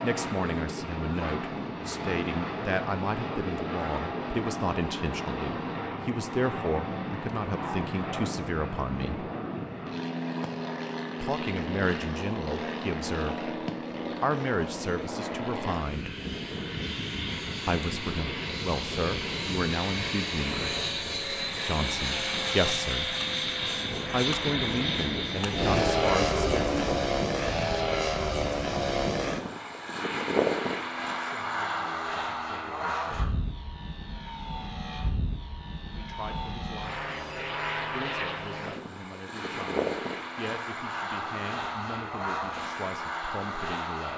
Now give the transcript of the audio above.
Next morning I sent him a note, stating that I might have been in the wrong, but it was not intentionally. He was therefore, I could not help thinking, too severe upon me. Talking of marriage in general, he observed, "Our marriage service is too refined." I whispered him, "Well, sir, you are now in a good humor." Johnson, "Yes, sir." I was going to leave him, and had got as far as his cafe. He tried for his life. Danger was met for him on every side. Yet if he should be hanged, none of them will be the slice of plum pudding he loved.